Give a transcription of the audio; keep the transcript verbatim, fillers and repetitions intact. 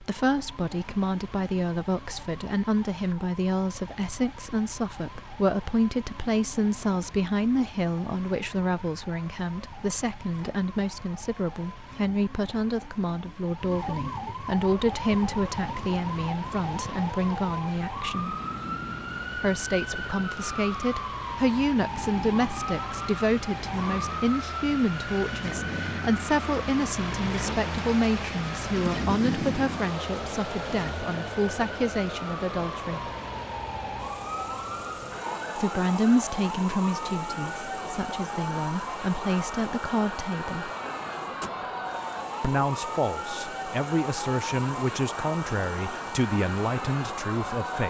The first body, commanded by the Earl of Oxford, and under him by the Earls of Essex and Suffolk, were appointed to place themselves behind the hill on which the rebels were encamped. The second, and most considerable, Henry put under the command of Lord Daubeney, and ordered him to attack the enemy in front and bring on the action. Her estates were confiscated, her eunuchs and domestics devoted to the most inhuman tortures, and several innocent and respectable matrons who were honoured with her friendship suffered death on a false accusation of adultery. So Brandon was taken from his duties, such as they were, and placed at the card table. Pronounce false every assertion which is contrary to the enlightened truth of faith.